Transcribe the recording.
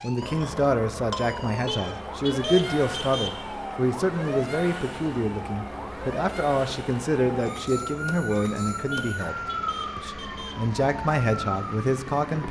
When the king's daughter saw Jack my Hedgehog, she was a good deal startled, for he certainly was very peculiar looking, but after all she considered that she had given her word and it couldn't be helped. And Jack my Hedgehog, with his cock and